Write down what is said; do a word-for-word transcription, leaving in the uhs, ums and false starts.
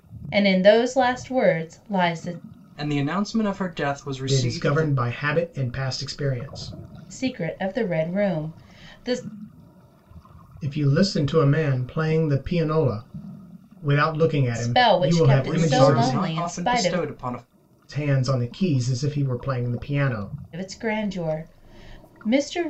And in those last words lies the... And the announcement of her death was received... It is governed by habit and past experience. Secret of the Red Room. This... If you listen to a man playing the pianola without looking at him, spell which you will kept have images so lonely in spite of upon a... hands on the keys as if he were playing the piano. Of its grandeur. Mister